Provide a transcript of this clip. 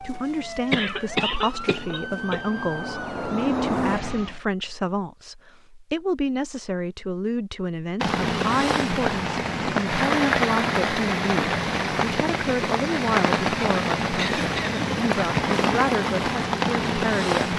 To understand this apostrophe of my uncle's, made to absent French savants, it will be necessary to allude to an event of high importance in the paleontological point of view, which had occurred a little while before our departure, and brought this rather grotesque parody of